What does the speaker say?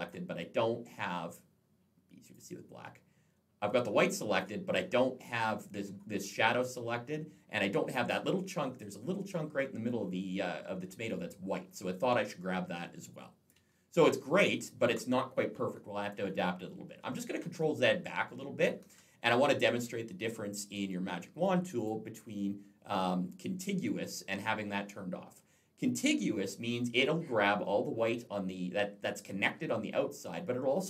selected, but I don't have, easier to see with black. I've got the white selected, but I don't have this shadow selected, and I don't have that little chunk. There's a little chunk right in the middle of the tomato that's white, so I thought I should grab that as well. So it's great, but it's not quite perfect. We'll have to adapt it a little bit. I'm just going to Control Z back a little bit, and I want to demonstrate the difference in your Magic Wand tool between contiguous and having that turned off. Contiguous means it'll grab all the white on that's connected on the outside, but it'll also